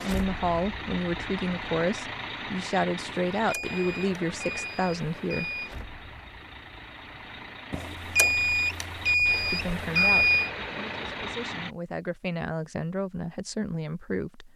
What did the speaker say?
and in the hall, when you were treating the chorus, you shouted straight out that you would leave your 6,000 here. It then turned out that his position with Agrafena Alexandrovna had certainly improved.